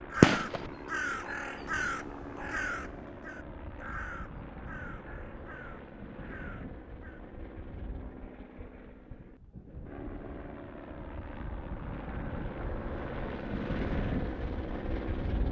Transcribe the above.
(no speech)